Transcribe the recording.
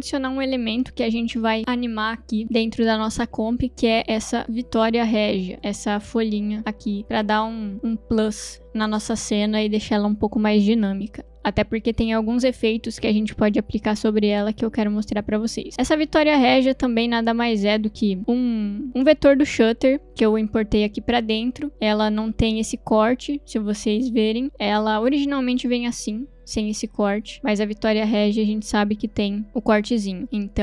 adicionar um elemento que a gente vai animar aqui dentro da nossa comp, que é essa Vitória Régia, essa folhinha aqui, para dar um plus na nossa cena e deixar ela um pouco mais dinâmica. Até porque tem alguns efeitos que a gente pode aplicar sobre ela que eu quero mostrar pra vocês. Essa Vitória Régia também nada mais é do que um vetor do Shutter que eu importei aqui pra dentro. Ela não tem esse corte, se vocês verem. Ela originalmente vem assim, sem esse corte, mas a Vitória Régia a gente sabe que tem o cortezinho. Então